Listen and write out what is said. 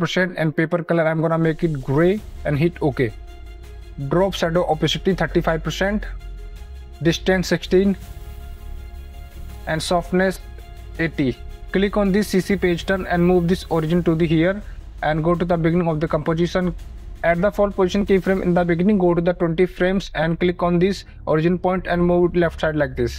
6% and paper color I'm gonna make it gray and hit OK. Drop shadow opacity 35%, distance 16 and softness 80. Click on this CC page turn and move this origin to the here and go to the beginning of the composition. At the fold position keyframe in the beginning, go to the 20 frames and click on this origin point and move it left side like this.